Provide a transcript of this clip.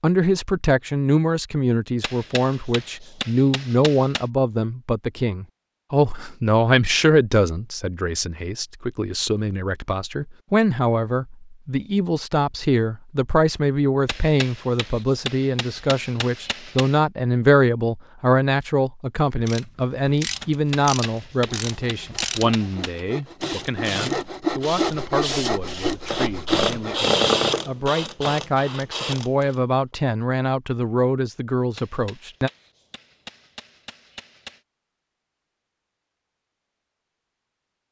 Under his protection, numerous communities were formed which knew no one above them but the king. "Oh, no, I'm sure it doesn't," said Grace in haste, quickly assuming an erect posture. "When, however, the evil stops here, the price may be worth paying for the publicity and discussion which, though not an invariable, are a natural accompaniment of any even nominal representation." One day, book in hand, he walked in a part of the wood where the trees were mainly old. A bright, black-eyed Mexican boy of about 10 ran out to the road as the girls approached.